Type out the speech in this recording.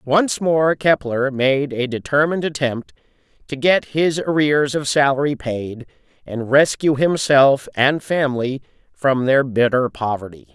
Once more, Kepler made a determined attempt to get his arrears of salary paid and rescue himself and family from their bitter poverty.